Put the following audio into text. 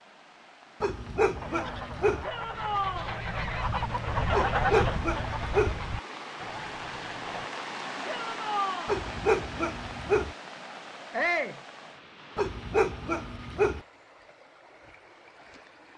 Hey!